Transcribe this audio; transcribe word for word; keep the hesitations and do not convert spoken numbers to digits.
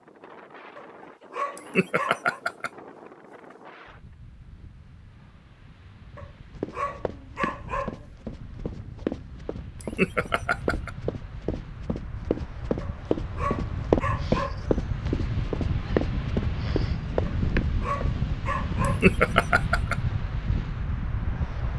(no speech)